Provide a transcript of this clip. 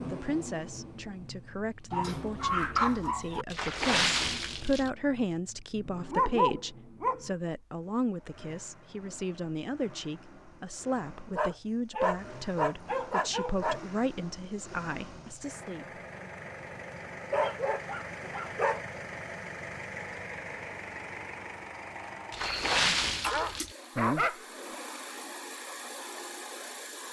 The princess, trying to correct the unfortunate tendency of the kiss, put out her hands to keep off the page, so that, along with the kiss, he received on the other cheek a slap with the huge black toad, which she poked right into his eye. Fast asleep. Huh?